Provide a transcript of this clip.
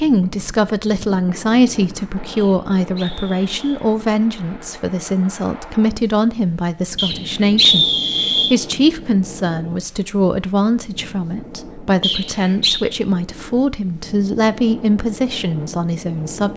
King discovered little anxiety to procure either reparation or vengeance for this insult committed on him by the Scottish nation. His chief concern was to draw advantage from it, by the pretence which it might afford him to levy impositions on his own subjects.